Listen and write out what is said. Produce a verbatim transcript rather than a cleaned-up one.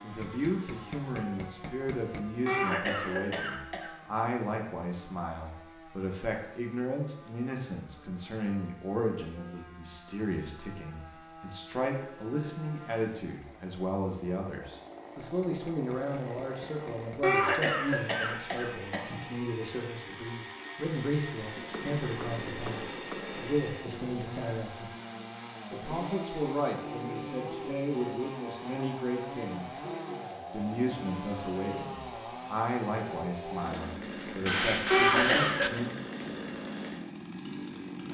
With a view to humoring the spirit of amusement thus awakened, I likewise smile, but affect ignorance and innocence concerning the origin of the mysterious ticking, and strike a listening attitude as well as the others. The slowly swimming around in a large circle in the blood was just easy for Miss Striper to continue to the surface to breathe. Red and Gracefield scampered across the pond. Willis disdained to fire at them. The prophets were right when they said today would witness many great things. The amusement thus awakened, I likewise smile, but affect ignorance and